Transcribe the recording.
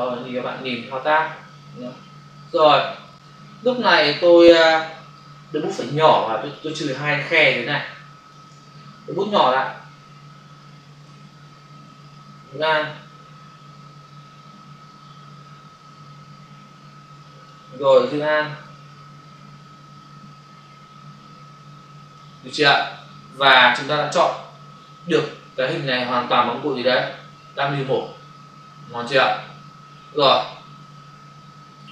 Thì các bạn nhìn thao tác. Rồi, lúc này tôi đưa bút phải nhỏ và tôi trừ 2 khe thế này. Đưa bút nhỏ lại ra. Rồi Dương An, được chưa ạ? Và chúng ta đã chọn được cái hình này hoàn toàn bóng bụi gì đấy W1, ngon chưa ạ? Rồi